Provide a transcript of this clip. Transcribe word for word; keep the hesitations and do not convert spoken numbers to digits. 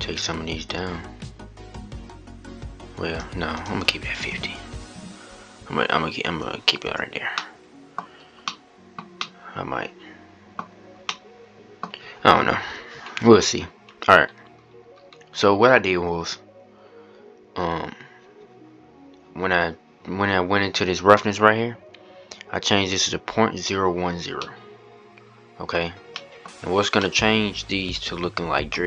take some of these down. Well, no, I'm gonna keep it at fifty. I'm gonna, I'm gonna, I'm gonna keep it right there. I might. I don't know. We'll see. All right. So what I did was, um, when I when I went into this roughness right here, I changed this to zero point zero one zero. Okay. And what's gonna change these to looking like